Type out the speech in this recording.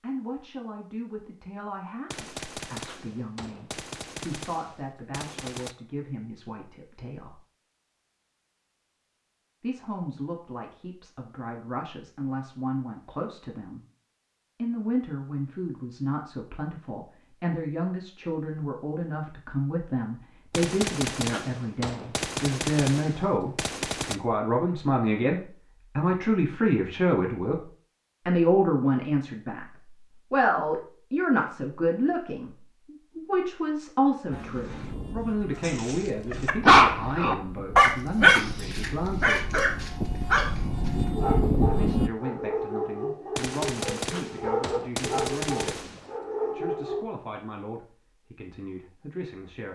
"And what shall I do with the tail I have?" asked the young maid, who thought that the bachelor was to give him his white-tipped tail. These homes looked like heaps of dried rushes unless one went close to them. In the winter, when food was not so plentiful, and their youngest children were old enough to come with them, they visited there every day. "Is there no toll?" inquired Robin, smiling again. "Am I truly free of Sherwood, Will?" And the older one answered back, "Well, you're not so good-looking," which was also true. Robin became aware that the people behind them both had none of these ready glances. The messenger went back to Nottingham, and Robin continued to go about the duties of the ranger. "She is disqualified, my lord," he continued, addressing the sheriff.